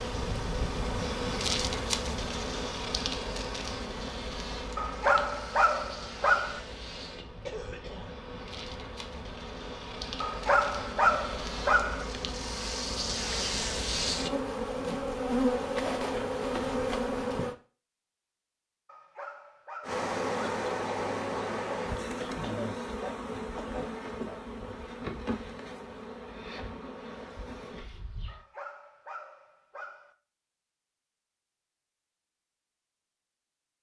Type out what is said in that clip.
(no speech)